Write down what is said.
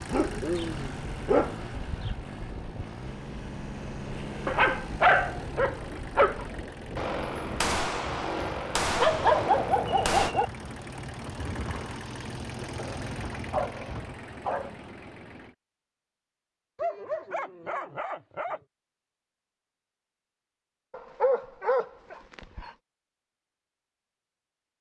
(no speech)